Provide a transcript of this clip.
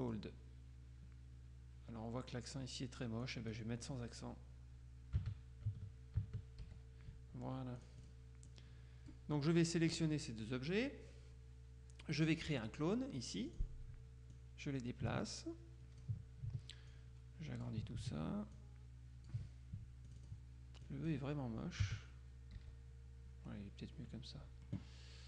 Hold. Alors on voit que l'accent ici est très moche, et ben je vais mettre sans accent. Voilà. Donc je vais sélectionner ces deux objets. Je vais créer un clone ici. Je les déplace. J'agrandis tout ça. Le E est vraiment moche. Ouais, il est peut-être mieux comme ça.